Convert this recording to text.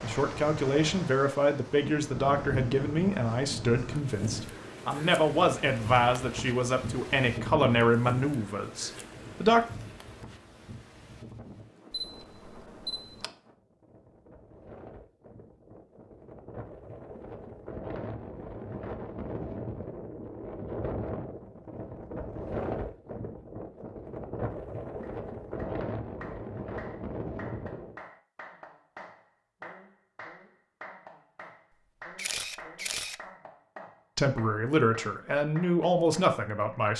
A short calculation verified the figures the doctor had given me, and I stood convinced. I never was advised that she was up to any culinary maneuvers. The doctor... temporary literature, and knew almost nothing about my